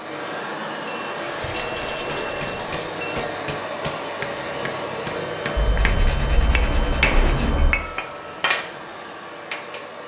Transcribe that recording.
(no speech)